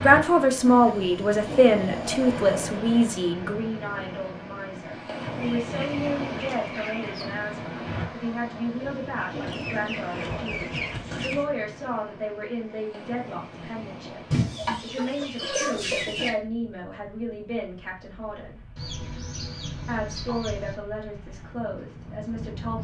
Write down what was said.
Grandfather Smallweed was a thin, toothless, wheezy, green-eyed old miser. He was so nearly dead from age and asthma that he had to be wheeled about by his granddaughter, Judy. The lawyer saw that they were in Lady Dedlock's penmanship. It remained to prove that the dead Nemo had really been Captain Hawdon. Add story that the letters disclosed, as Mr. Tolkien